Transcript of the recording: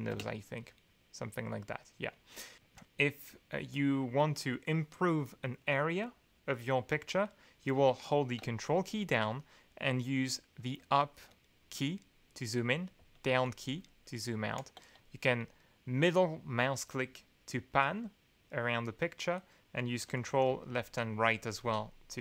I think. Something like that, yeah. If you want to improve an area of your picture, you will hold the Control key down and use the up key to zoom in, down key to zoom out. You can middle mouse click to pan around the picture and use Control left and right as well to